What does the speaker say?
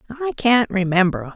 I can't remember.